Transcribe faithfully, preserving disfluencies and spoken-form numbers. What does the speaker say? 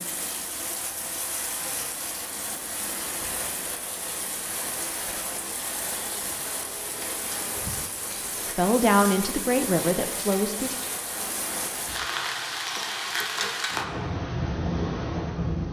fell down into the great river that flows through